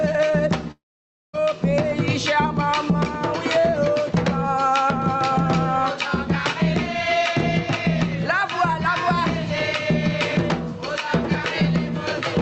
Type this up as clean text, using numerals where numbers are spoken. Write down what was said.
(no speech)